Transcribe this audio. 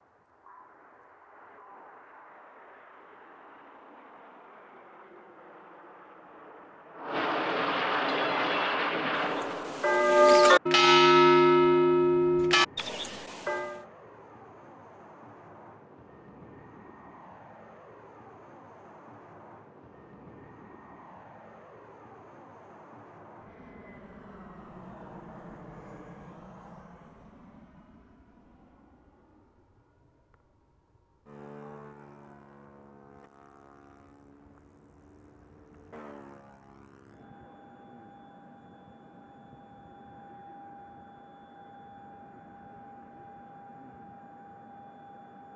(no speech)